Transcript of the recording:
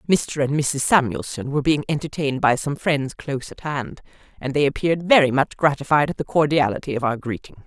Mr. and Mrs. Samuelson were being entertained by some friends close at hand, and they appeared very much gratified at the cordiality of our greeting.